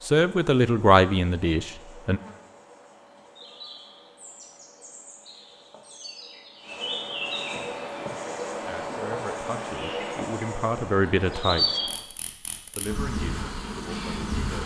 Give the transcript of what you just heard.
Serve with a little gravy in the dish. Wherever it touches, it would impart a very bitter taste. The liver and gizzard